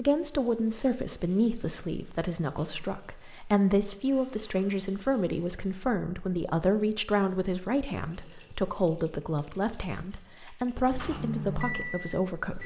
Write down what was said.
against a wooden surface beneath the sleeve that his knuckles struck, and this view of the stranger's infirmity was confirmed when the other reached round with his right hand, took hold of the gloved left hand, and thrust it into the pocket of his overcoat.